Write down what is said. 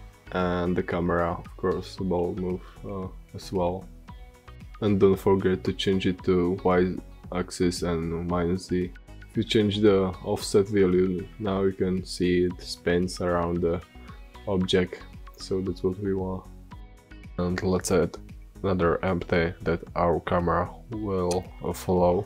And the camera, of course, the ball move as well. And don't forget to change it to y-axis and -z. If you change the offset value, now you can see it spins around the object, so that's what we want. And let's add another empty that our camera will follow.